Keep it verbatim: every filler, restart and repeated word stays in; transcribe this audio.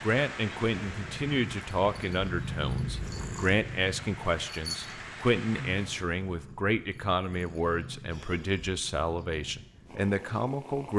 Grant and Quentin continued to talk in undertones, Grant asking questions, Quentin answering with great economy of words and prodigious salivation. And the comical